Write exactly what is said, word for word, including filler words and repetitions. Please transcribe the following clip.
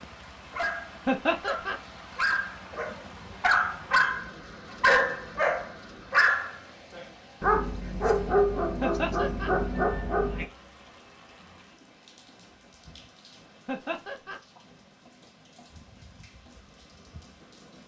(no speech)